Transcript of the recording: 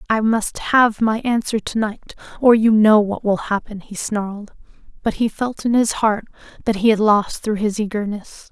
I must have my answer tonight, or you know what will happen, he snarled. But he felt in his heart that he had lost through his eagerness.